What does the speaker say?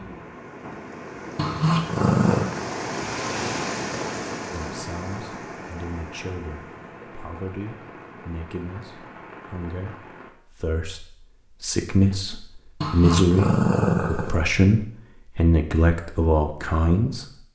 themselves and in their children poverty, nakedness, hunger, thirst, sickness, misery, oppression, and neglect of all kinds,